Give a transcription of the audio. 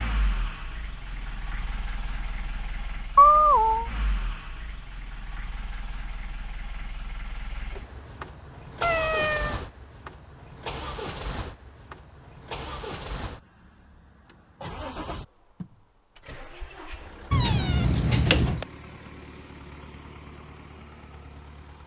(no speech)